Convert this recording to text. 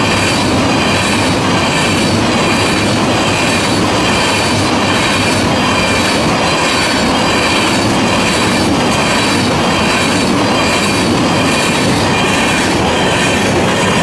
(no speech)